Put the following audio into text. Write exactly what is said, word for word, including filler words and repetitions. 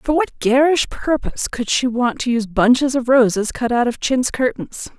For what garish purpose could she want to use bunches of roses cut out of chintz curtains?